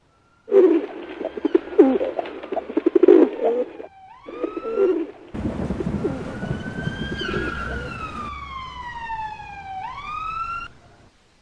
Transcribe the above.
(no speech)